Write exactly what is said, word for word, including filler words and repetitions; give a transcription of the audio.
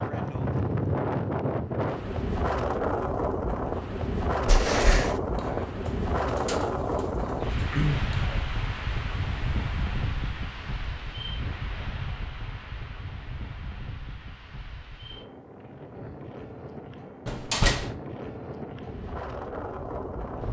(no speech)